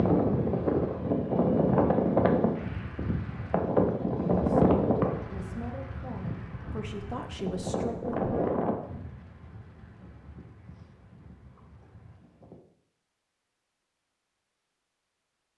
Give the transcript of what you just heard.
For she thought she was struck with paralysis.